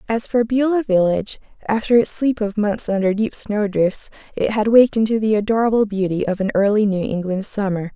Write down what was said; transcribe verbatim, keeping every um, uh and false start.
As for Beulah Village, after its sleep of months under deep snowdrifts, it had waked into the adorable beauty of an early New England summer.